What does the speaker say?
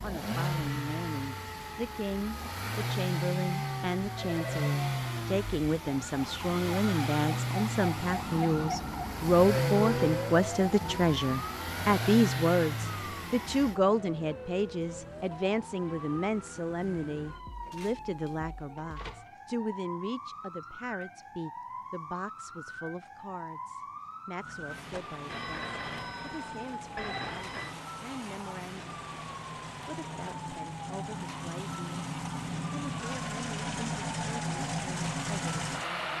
On the following morning, the king, the chamberlain, and the chancellor, taking with them some strong linen bags and some pack mules, rode forth in quest of the treasure. At these words, the two golden-haired pages, advancing with immense solemnity, lifted the lacquer box to within reach of the parrot's beak. The box was full of cards. Maxwell stood by his desk, with his hands full of bags and memoranda, with a felt pen over his right ear, and his bare hand